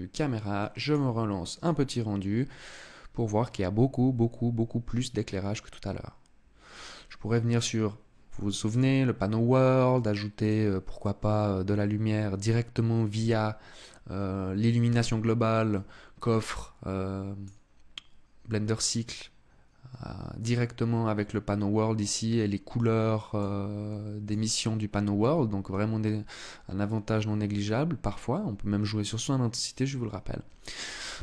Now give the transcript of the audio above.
caméra, je me relance un petit rendu pour voir qu'il y a beaucoup plus d'éclairage que tout à l'heure. Je pourrais venir sur, vous vous souvenez, le panneau World, ajouter pourquoi pas de la lumière directement via l'illumination globale qu'offre Blender Cycle directement avec le panneau World ici et les couleurs d'émission du panneau World, donc vraiment un avantage non négligeable parfois. On peut même jouer sur son intensité, je vous le rappelle.